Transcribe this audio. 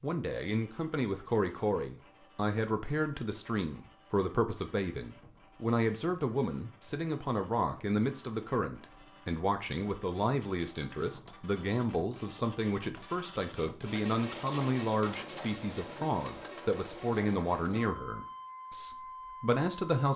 One day, in company with Kori, I had repaired to the stream for the purpose of bathing, when I observed a woman sitting upon a rock in the midst of the current, and watching with the liveliest interest the gambols of something which at first I took to be an uncommonly large species of frog that was sporting in the water near her. But as to the house